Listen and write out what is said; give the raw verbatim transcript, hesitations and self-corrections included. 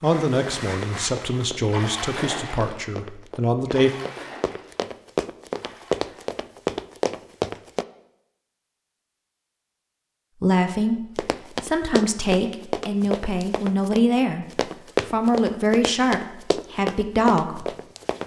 On the next morning, Septimus Joyce took his departure, and on the day laughing, sometimes take and no pay when nobody there. Farmer looked very sharp, had big dog.